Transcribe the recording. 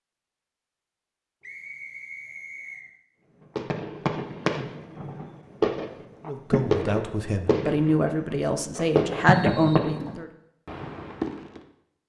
Gold out with him. But he knew everybody else's age. Had to own to be in the 30s.